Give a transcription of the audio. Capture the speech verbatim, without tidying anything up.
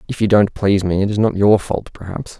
If you don't please me, it is not your fault, perhaps.